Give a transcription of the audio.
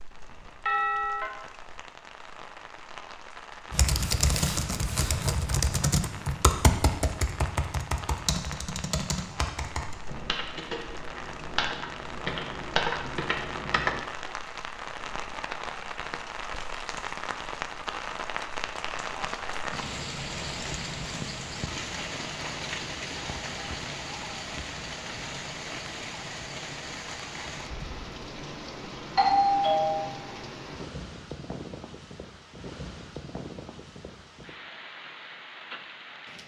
(no speech)